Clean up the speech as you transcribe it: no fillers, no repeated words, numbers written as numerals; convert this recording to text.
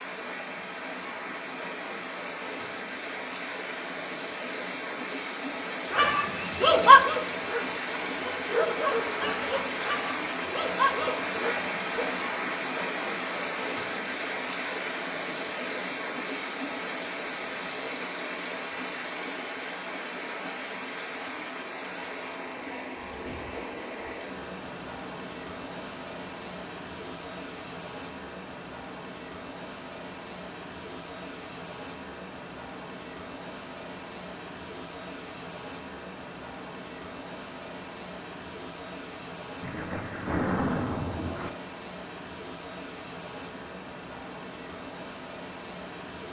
(no speech)